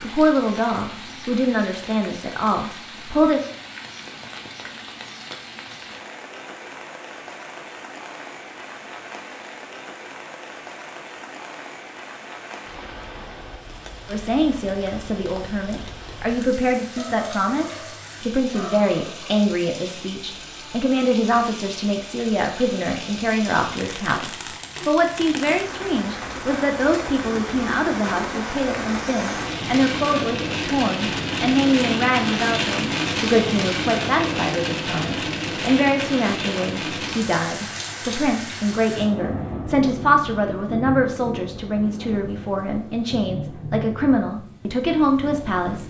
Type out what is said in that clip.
The poor little dog, who didn't understand this at all, pulled its "We're saying, Celia," said the old hermit. "Are you prepared to keep that promise?" The Prince was very angry at this speech, and commanded his officers to make Celia a prisoner and carry her off to his palace. But what seemed very strange was that those people who came out of the house were pale from sin, and their clothes were torn and hanging in rags about them. The good King was quite satisfied with this promise, and very soon afterward he died. The Prince, in great anger, sent his foster brother with a number of soldiers to bring his tutor before him, in chains, like a criminal. He took him home to his palace,